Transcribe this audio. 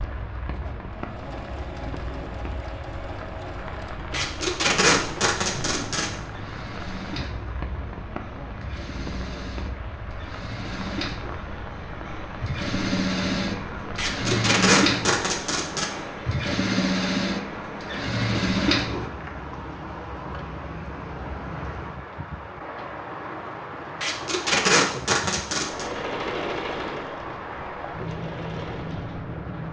(no speech)